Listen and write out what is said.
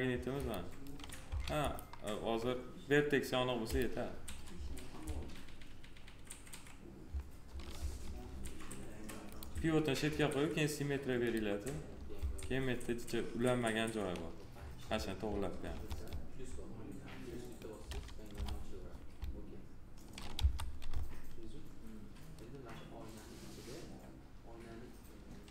aytamiz mana. Ha, hozir vertex yoniq bo'lsa yetadi. Pivotni chetga qo'yib, keyin simmetriya beriladi. Keyin bu yerda ulanmagan joyi bor. Qachon to'g'rilab beramiz.